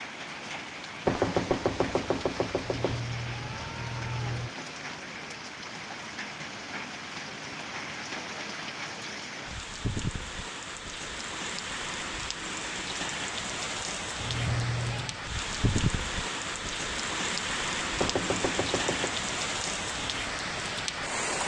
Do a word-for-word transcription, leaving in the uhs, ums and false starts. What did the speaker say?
(no speech)